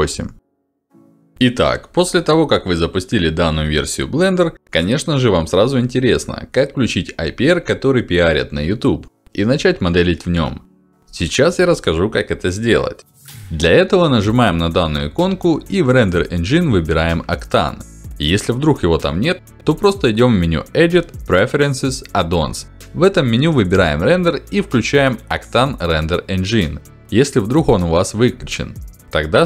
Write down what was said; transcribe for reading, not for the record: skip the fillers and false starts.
Итак, после того, как вы запустили данную версию Blender, конечно же, вам сразу интересно, как включить IPR, который пиарят на YouTube, и начать моделить в нем. Сейчас я расскажу, как это сделать. Для этого нажимаем на данную иконку и в Render Engine выбираем Octane. Если вдруг его там нет, то просто идем в меню Edit, Preferences, Add-ons. В этом меню выбираем Render и включаем Octane Render Engine, если вдруг он у вас выключен. Тогда